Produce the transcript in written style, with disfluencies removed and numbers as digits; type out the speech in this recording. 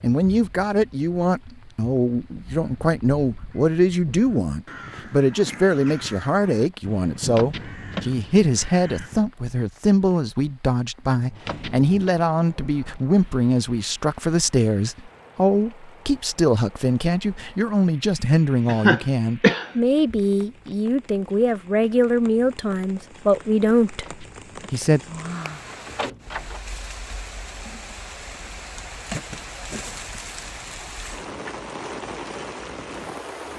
And when you've got it, you want, you don't quite know what it is you do want, but it just fairly makes your heart ache. You want it so. She hit his head a thump with her thimble as we dodged by, and he let on to be whimpering as we struck for the stairs. Oh, keep still, Huck Finn, can't you? You're only just hindering all you can. Maybe you think we have regular meal times, but we don't, he said.